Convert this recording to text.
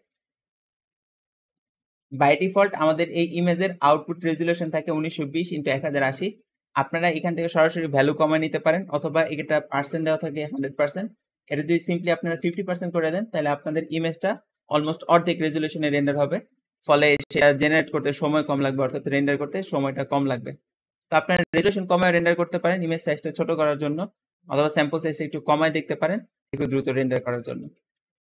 By default আমাদের এই ইমেজের আউটপুট রেজুলেশন থাকে 1920x1080। আপনারা এখান থেকে সরাসরি ভ্যালু কমায় নিতে পারেন, অথবা এটা পার্সেন্ট দেওয়া থাকে 100%। এটা যদি সিম্পলি আপনারা 50% করে দেন তাহলে আপনাদের ইমেজটা অলমোস্ট অর্ধেক রেজুলেশনে রেন্ডার হবে, ফলে সেটা জেনারেট করতে সময় কম লাগবে, অর্থাৎ রেন্ডার করতে সময়টা কম লাগবে। তো আপনারা রেজুলেশন কমায় রেন্ডার করতে পারেন ইমেজ সাইজটা ছোট করার জন্য, অথবা স্যাম্পল সাইজটা একটু কমায় দেখতে পারেন একটু দ্রুত রেন্ডার করার জন্য।